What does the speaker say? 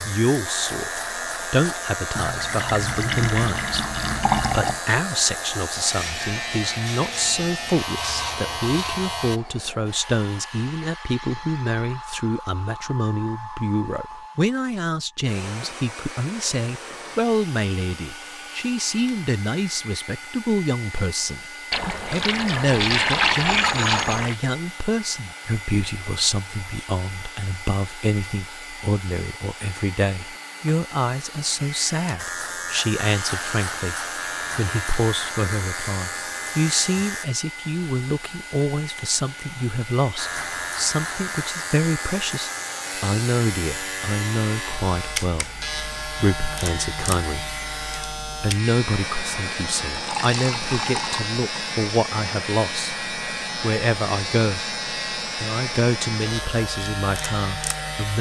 your store. Don't advertise for husband and wives. But our section of society is not so faultless that we can afford to throw stones even at people who marry through a matrimonial bureau. When I asked James, he could only say, "Well, my lady, she seemed a nice, respectable young person." But heaven knows what James means by a young person. Her beauty was something beyond and above anything ordinary or everyday. "Your eyes are so sad," she answered frankly, when he paused for her reply. "You seem as if you were looking always for something you have lost, something which is very precious." "I know, dear, I know quite well," Rupert answered kindly. "And nobody could thank you, sir. I never forget to look for what I have lost, wherever I go. And I go to many places in my car,